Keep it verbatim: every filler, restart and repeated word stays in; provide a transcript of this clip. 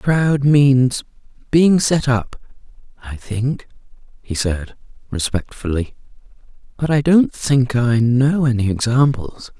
Proud means being set up, I think, he said, respectfully. But I don't think I know any examples.